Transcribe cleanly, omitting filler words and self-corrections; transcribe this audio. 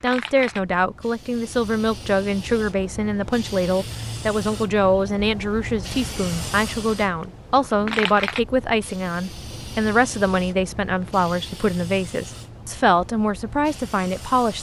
Downstairs, no doubt, collecting the silver milk jug and sugar basin and the punch ladle that was Uncle Joe's and Aunt Jerusha's teaspoon. I shall go down. Also, they bought a cake with icing on, and the rest of the money they spent on flowers to put in the vases. Felt and were surprised to find it polished